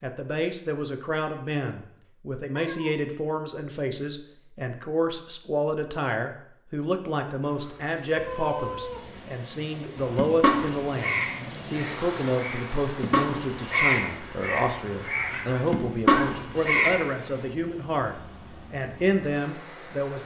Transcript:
At the base there was a crowd of men, with emaciated forms and faces, and coarse, squalid attire, who looked like the most abject paupers, and seemed the lowest in the land. He is spoken of for the post of Minister to China, or Austria, and I hope will be appointed. For the utterance of the human heart, and in them there was